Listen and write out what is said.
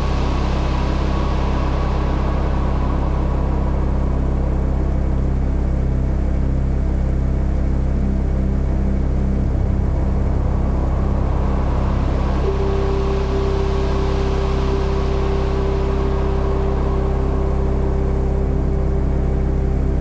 (no speech)